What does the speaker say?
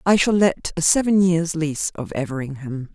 I shall let a 7 years lease of Everingham.